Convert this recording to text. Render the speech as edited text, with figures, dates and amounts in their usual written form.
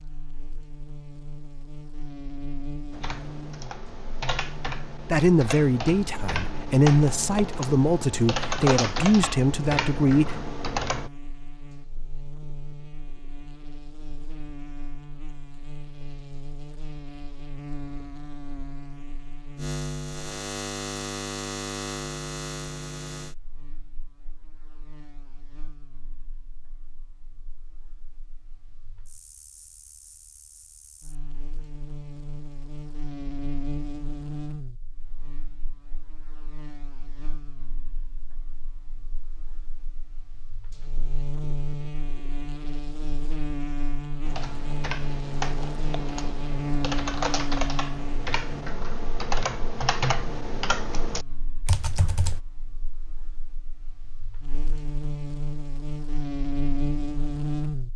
That in the very daytime, and in the sight of the multitude, they had abused him to that degree